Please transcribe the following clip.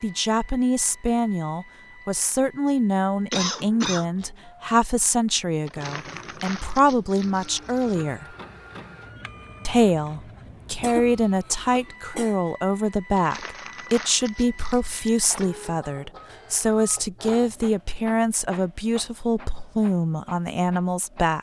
The Japanese Spaniel was certainly known in England half a century ago, and probably much earlier. Tail, carried in a tight curl over the back, it should be profusely feathered, so as to give the appearance of a beautiful plume on the animal's back.